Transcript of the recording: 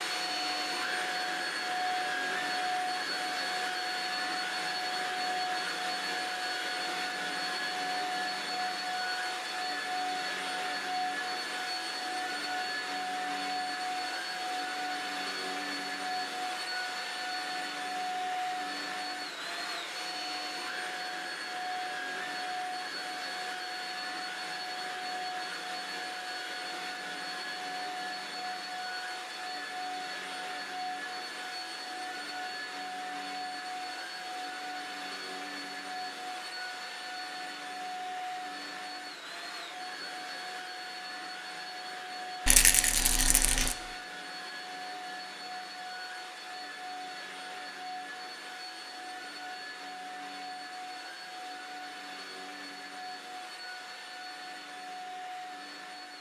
(no speech)